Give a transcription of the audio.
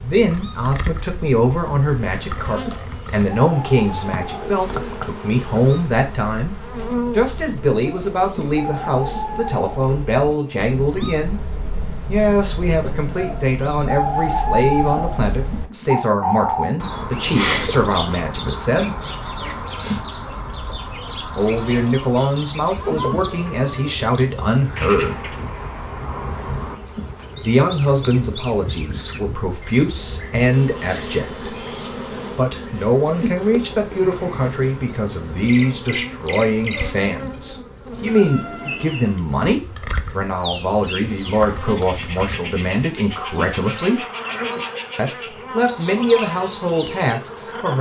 Then Ozma took me over on her magic carpet, and the Gnome King's magic belt took me home that time. Just as Billy was about to leave the house, the telephone bell jangled again. Yes, we have complete data on every slave on the planet, Cesar Martwin, the chief of servile magic, had said. Olvir Nicolon's mouth was working as he shouted unheard. The young husband's apologies were profuse and abject. But no one can reach that beautiful country because of these destroying sands. You mean give them money? Renal Valdry, the Lord Provost Marshal, demanded incredulously. Yes, left many of the household tasks for her.